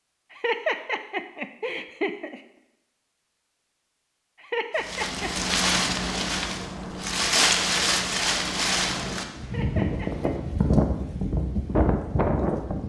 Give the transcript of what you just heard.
(no speech)